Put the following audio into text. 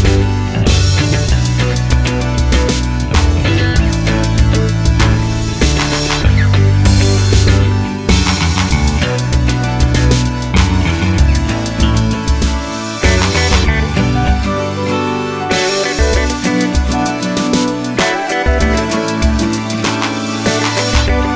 (no speech)